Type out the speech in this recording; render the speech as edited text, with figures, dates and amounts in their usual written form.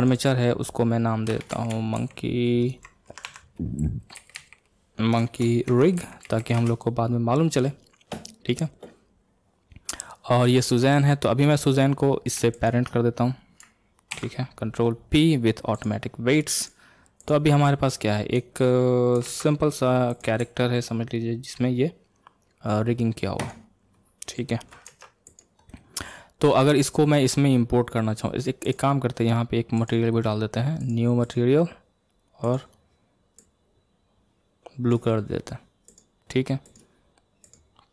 Armature है उसको मैं नाम देता हूँ मंकी रिग, ताकि हम लोग को बाद में मालूम चले। ठीक है, और ये सुजैन है, तो अभी मैं सुजैन को इससे पेरेंट कर देता हूँ। ठीक है, control P with automatic weights. तो अभी हमारे पास क्या है, एक सिंपल सा कैरेक्टर है समझ लीजिए, जिसमें ये रिगिंग किया हुआ है। ठीक है, तो अगर इसको मैं इसमें इंपोर्ट करना चाहूँ, एक काम करते हैं, यहाँ पे एक मटेरियल भी डाल देते हैं, न्यू मटेरियल, और ब्लू कलर देते हैं। ठीक है,